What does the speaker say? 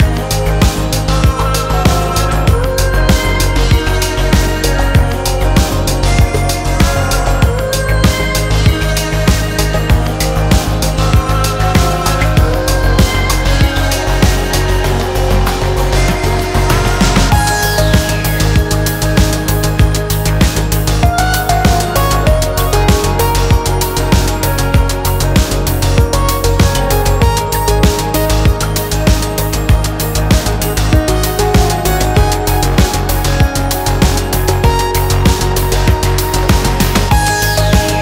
(no speech)